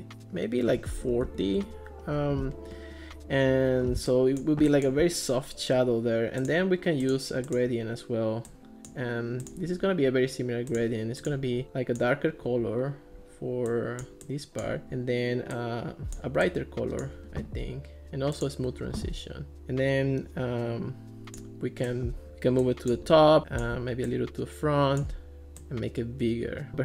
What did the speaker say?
maybe like 40. And so it will be like a very soft shadow there, and then we can use a gradient as well. And this is going to be a very similar gradient. It's going to be like a darker color for this part, and then a brighter color, I think, and also a smooth transition. And then we can move it to the top, maybe a little to the front, and make it bigger.